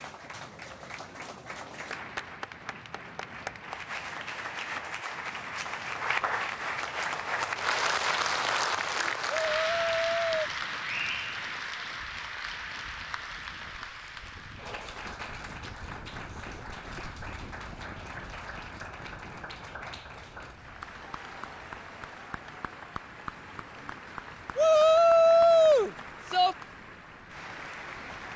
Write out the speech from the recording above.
Woo! So